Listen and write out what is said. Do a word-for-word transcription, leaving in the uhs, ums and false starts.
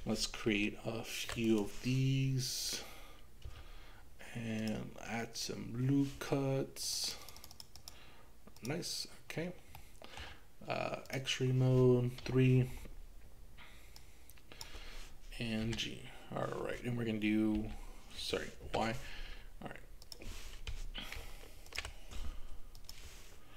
Let's create a few of these and add some loop cuts. Nice. Okay. Uh, X-ray mode three and G. All right, and we're gonna do sorry Y. All right.